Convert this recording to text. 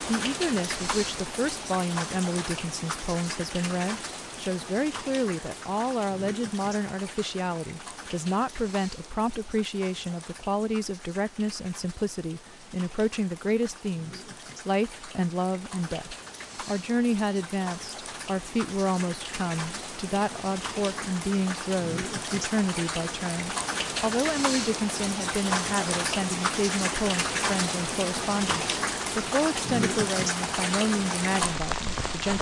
The eagerness with which the first volume of Emily Dickinson's poems has been read shows very clearly that all our alleged modern artificiality does not prevent a prompt appreciation of the qualities of directness and simplicity in approaching the greatest themes, life and love and death. Our journey had advanced, our feet were almost come, to that odd fork in being's road, eternity by turn. Although Emily Dickinson had been in the habit of sending occasional poems to friends and correspondents, the full extent of her writing was by no means imagined by them. The gentle